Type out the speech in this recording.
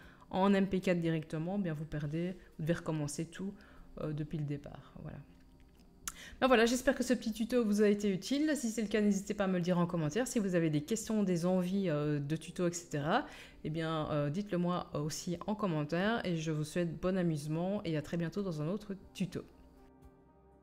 en MP4 directement, bien vous devez recommencer tout depuis le départ. Voilà. Ben voilà, j'espère que ce petit tuto vous a été utile. Si c'est le cas, n'hésitez pas à me le dire en commentaire. Si vous avez des questions, des envies de tutos, etc., eh bien, dites-le moi aussi en commentaire. Et je vous souhaite bon amusement et à très bientôt dans un autre tuto.